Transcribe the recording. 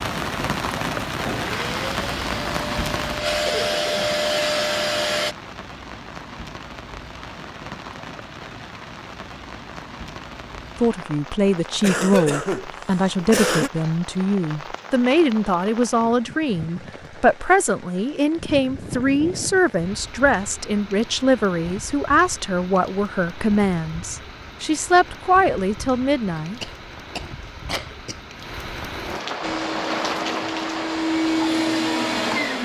Thought of you play the chief role, and I shall dedicate them to you. The maiden thought it was all a dream, but presently in came 3 servants dressed in rich liveries who asked her what were her commands. She slept quietly till midnight.